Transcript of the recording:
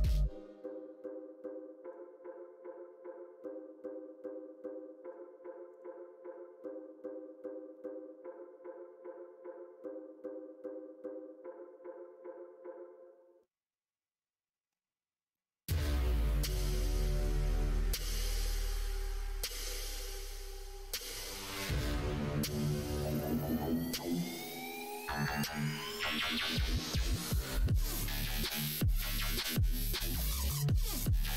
(no speech)